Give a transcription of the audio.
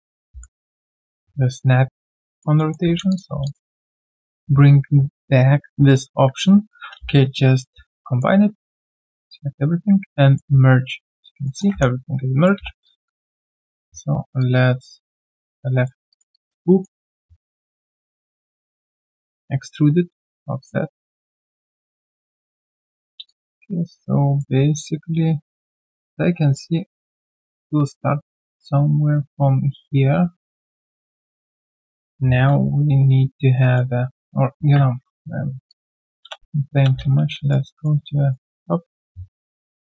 the snap on the rotation, so bring back this option. Okay, just combine it, select everything and merge. As you can see, everything is merged. So let's left swoop, extrude it, offset. Okay, so basically I can see we'll start somewhere from here. Now we need to have a, or you know, I'm playing too much. Let's go to a top.